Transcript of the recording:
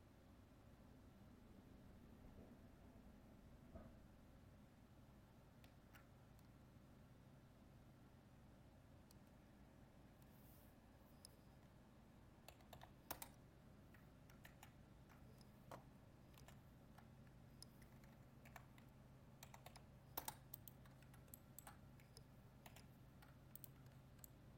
(no speech)